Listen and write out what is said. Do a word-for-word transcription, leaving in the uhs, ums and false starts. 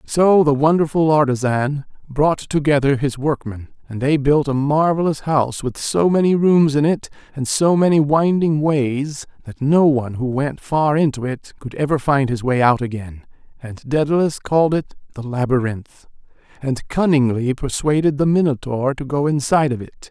So the wonderful artisan brought together his workmen, and they built a marvelous house with so many rooms in it, and so many winding ways, that no one who went far into it could ever find his way out again. And Daedalus called it the Labyrinth, and cunningly persuaded the Minotaur to go inside of it.